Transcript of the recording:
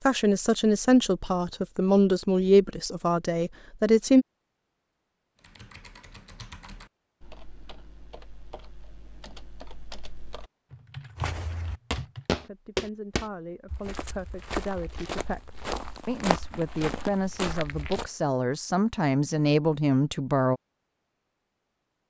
Fashion is such an essential part of the mundus muliebris of our day that it seems that depends entirely upon its perfect fidelity to text. Acquaintance with the apprentices of the booksellers sometimes enabled him to borrow